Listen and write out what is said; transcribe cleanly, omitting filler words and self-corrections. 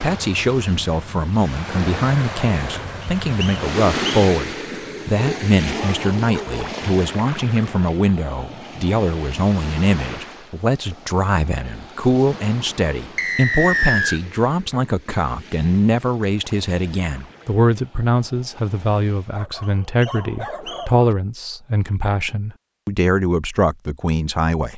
Patsy shows himself for a moment from behind the cask, thinking to make a rush forward. That minute, Mr. Knightley, who was watching him from a window, the other was only an image, lets drive at him, cool and steady, and poor Patsy drops like a cock and never raised his head again. The words it pronounces have the value of acts of integrity, tolerance, and compassion. Who dare to obstruct the Queen's highway?